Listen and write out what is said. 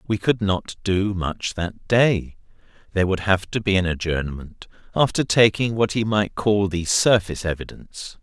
We could not do much that day. There would have to be an adjournment, after taking what he might call the surface evidence.